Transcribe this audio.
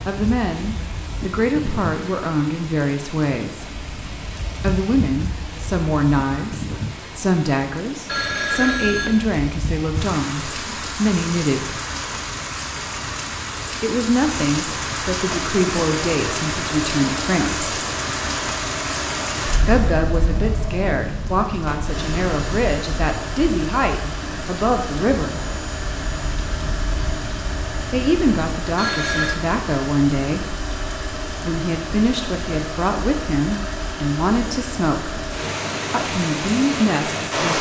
Of the men, the greater part were armed in various ways. Of the women, some wore knives, some daggers, some ate and drank as they looked on, many knitted. It was nothing but the decree boy date since his return to France. Gub-Gub was a bit scared, walking on such a narrow bridge at that dizzy height above the river. They even got the doctor some tobacco one day, when he had finished what he had brought with him and wanted to smoke, hot from the bees' nests